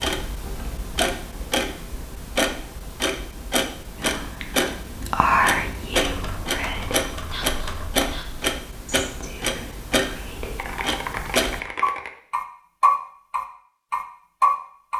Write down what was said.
Are you ready? Let's do it.